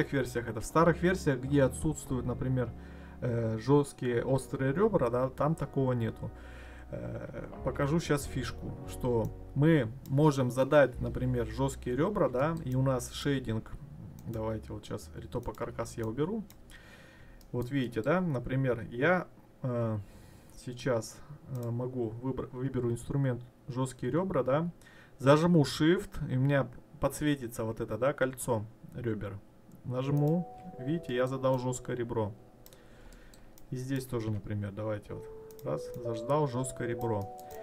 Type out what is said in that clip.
версиях. Это в старых версиях, где отсутствуют, например, жесткие острые ребра, да, там такого нету. Покажу сейчас фишку, что мы можем задать, например, жесткие ребра, да, и у нас шейдинг. Давайте вот сейчас ретопа каркас я уберу. Вот видите, да, например, я сейчас выберу инструмент жесткие ребра, да, зажму Shift, и у меня подсветится вот это, да, кольцо ребер. Нажму, видите, я задал жесткое ребро. И здесь тоже, например, давайте вот раз, заждал жесткое ребро.